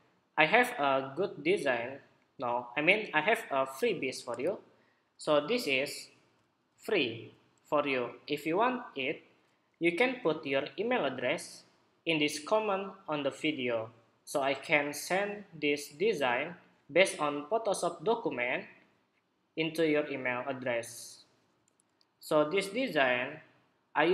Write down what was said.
I have a good design. No, I mean I have a freebies for you. So this is free for you. If you want it, you can put your email address in this comment on the video, so I can send this design based on Photoshop document into your email address. So this design